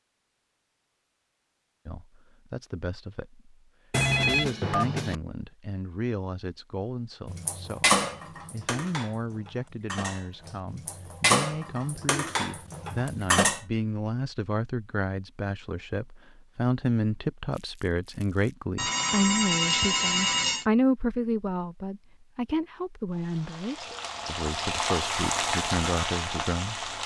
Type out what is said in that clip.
That's the best of it. Free as the Bank of England, and real as its gold and silver. So, if any more rejected admirers come, they may come through the key. That night, being the last of Arthur Gride's bachelorship, found him in tip-top spirits and great glee. I know, she said. I know perfectly well, but I can't help the way I'm built. For the first week, returned Arthur with a groan.